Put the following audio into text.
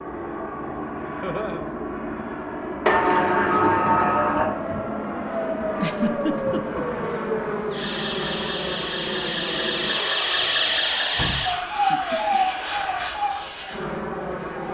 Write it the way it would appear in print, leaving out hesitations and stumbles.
(no speech)